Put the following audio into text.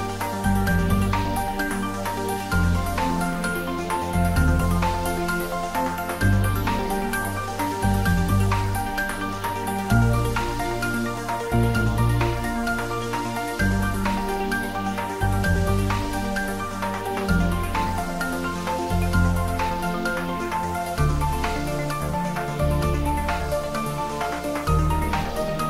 (no speech)